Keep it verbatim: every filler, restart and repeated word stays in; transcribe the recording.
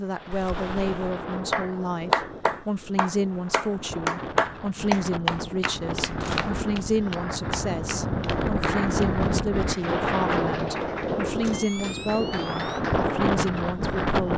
that well the labour of one's whole life. One flings in one's fortune, one flings in one's riches, one flings in one's success, one flings in one's liberty or fatherland, one flings in one's well-being, one flings in one's repose,